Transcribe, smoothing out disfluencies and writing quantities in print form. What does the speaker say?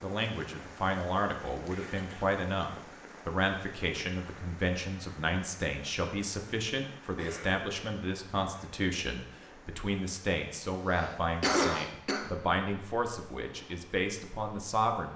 The language of the final article would have been quite enough. The ratification of the conventions of 9 states shall be sufficient for the establishment of this Constitution between the states so ratifying the same, the binding force of which is based upon the sovereignty